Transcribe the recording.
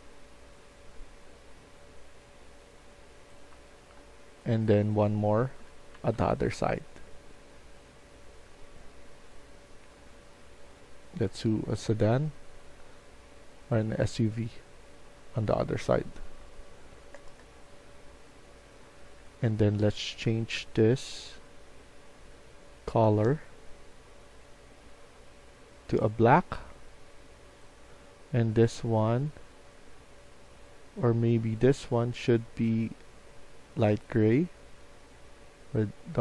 and then one more at the other side. Let's do a sedan or an SUV on the other side. And then let's change this color to a black, and this one, or maybe this one, should be light gray with